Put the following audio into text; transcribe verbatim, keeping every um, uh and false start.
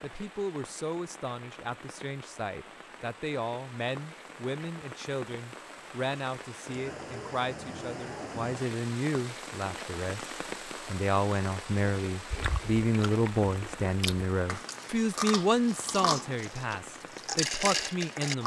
The people were so astonished at the strange sight that they all, men, women, and children, ran out to see it and cried to each other, "Wiser than you," laughed the rest. And they all went off merrily, leaving the little boy standing in the road. "Refused me one solitary pass. They plucked me in the